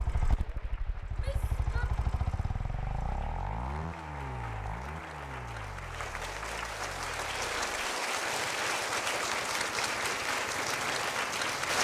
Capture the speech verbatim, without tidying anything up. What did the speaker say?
(no speech)